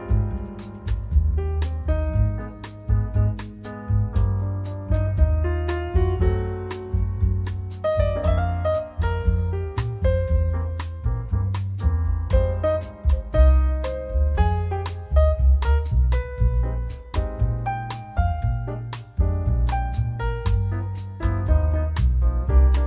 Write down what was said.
(no speech)